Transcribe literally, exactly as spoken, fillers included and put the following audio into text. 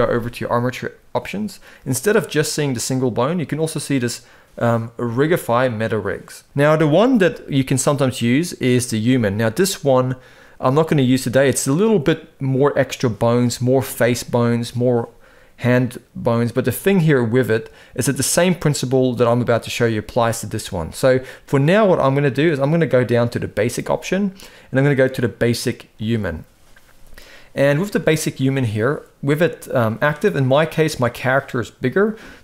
Go over to your armature options. Instead of just seeing the single bone, you can also see this um, Rigify Meta Rigs. Now the one that you can sometimes use is the human. Now this one I'm not going to use today. It's a little bit more extra bones, more face bones, more hand bones, but the thing here with it is that the same principle that I'm about to show you applies to this one. So for now, what I'm going to do is I'm going to go down to the basic option, and I'm going to go to the basic human. And with the basic human here, with it um, active, in my case, my character is bigger.